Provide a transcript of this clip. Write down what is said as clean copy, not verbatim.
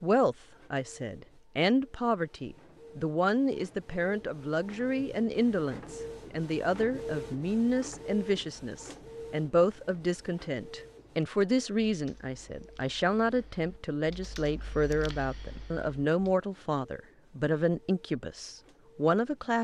"Wealth," I said, "and poverty. The one is the parent of luxury and indolence, and the other of meanness and viciousness, and both of discontent. And for this reason," I said, "I shall not attempt to legislate further about them, of no mortal father, but of an incubus, one of a class